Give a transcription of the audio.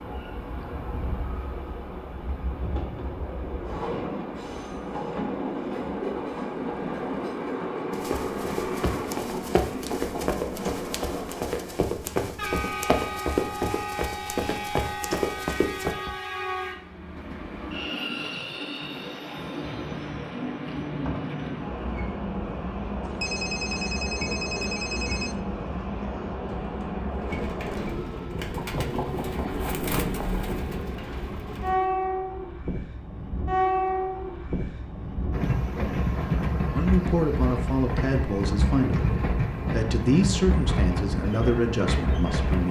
Report upon a fall of tadpoles is final, that to these circumstances another adjustment must be made.